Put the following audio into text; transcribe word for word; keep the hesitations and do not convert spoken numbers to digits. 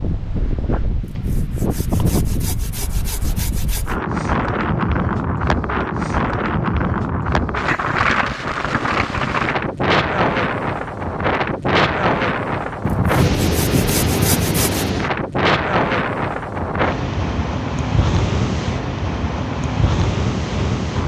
(no speech)